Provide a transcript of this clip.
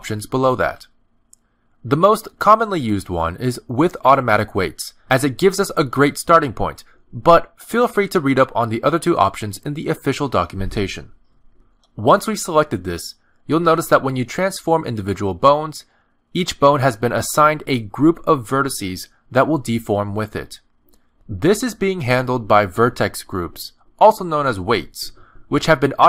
options below that. The most commonly used one is with automatic weights, as it gives us a great starting point, but feel free to read up on the other two options in the official documentation. Once we've selected this, you'll notice that when you transform individual bones, each bone has been assigned a group of vertices that will deform with it. This is being handled by vertex groups, also known as weights, which have been